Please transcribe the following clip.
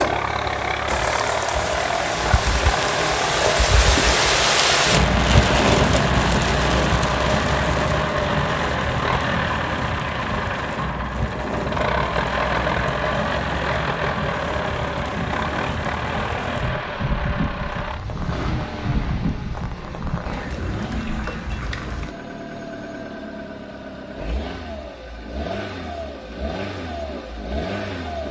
(no speech)